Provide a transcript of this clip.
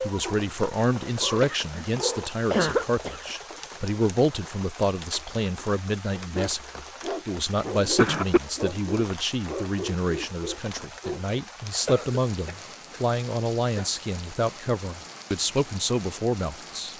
He was ready for armed insurrection against the tyrants of Carthage, but he revolted from the thought of this plan for a midnight massacre. It was not by such means that he would have achieved the regeneration of his country. At night he slept among them, lying on a lion's skin without covering. He had spoken so before Malchus,